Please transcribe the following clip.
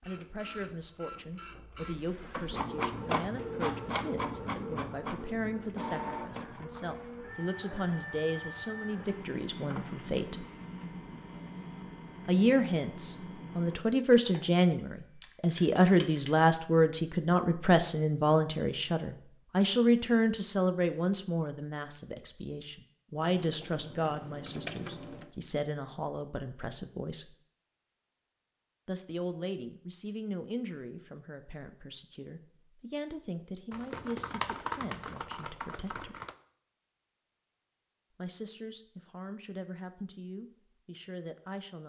Under the pressure of misfortune, or the yoke of persecution, the man of courage begins, as it were, by preparing for the sacrifice of himself. He looks upon his days as so many victories won from fate. A year hence, on the 21st of January, as he uttered these last words he could not repress an involuntary shudder, I shall return to celebrate once more the Mass of Expiation. Why distrust God, my sisters? He said in a hollow but impressive voice. Thus the old lady, receiving no injury from her apparent persecutor, began to think that he might be a secret friend watching to protect her. My sisters, if harm should ever happen to you, be sure that I shall